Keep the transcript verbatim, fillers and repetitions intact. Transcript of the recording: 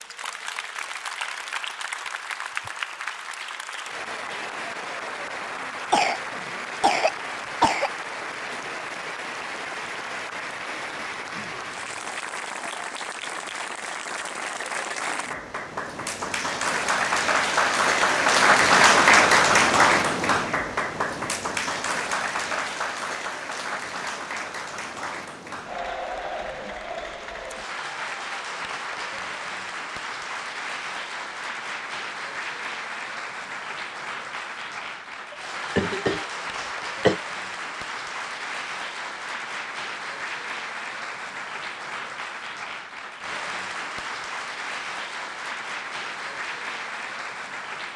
(no speech)